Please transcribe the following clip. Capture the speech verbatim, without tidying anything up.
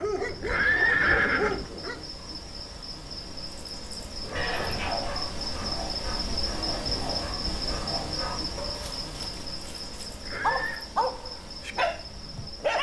(no speech)